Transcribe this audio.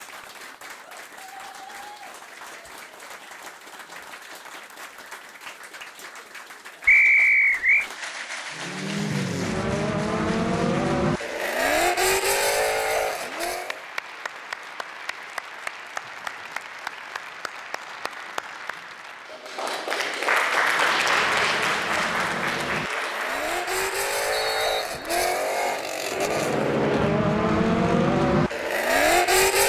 (no speech)